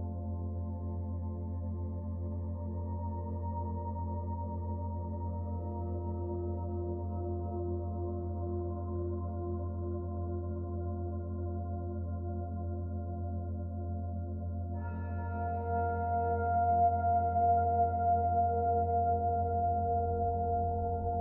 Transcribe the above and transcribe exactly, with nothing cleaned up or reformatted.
(no speech)